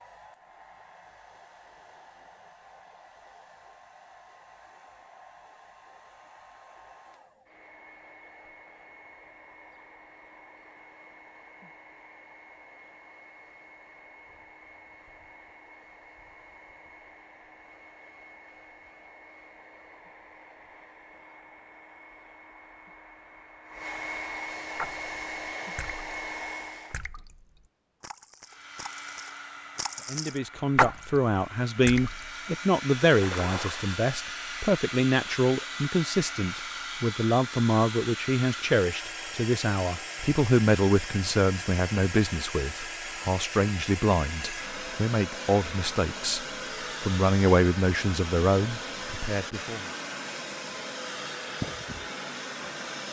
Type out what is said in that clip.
Enderby's conduct throughout has been, if not the very wisest and best, perfectly natural and consistent with the love for Margaret which he has cherished to this hour. People who meddle with concerns they have no business with are strangely blind. They make odd mistakes, from running away with notions of their own, prepared beforehand.